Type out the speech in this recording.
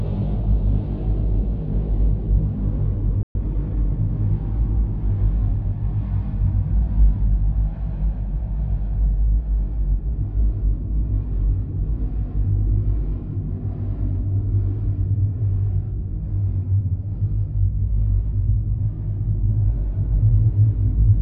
(no speech)